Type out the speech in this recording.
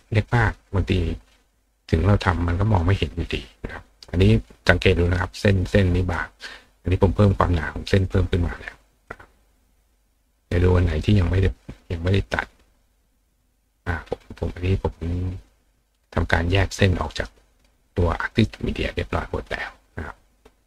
เล็กมากบางทีถึงเราทำมันก็มองไม่เห็นอยู่ดีนะครับอันนี้สังเกตดูนะครับเส้นนี้บางอันนี้ผมเพิ่มความหนาของเส้นเพิ่มขึ้นมาแล้วเดี๋ยวดูอันไหนที่ยังไม่ได้ตัดอันนี้ผมทำการแยกเส้นออกจากตัว Artist Media เรียบร้อยหมดแล้วนะครับ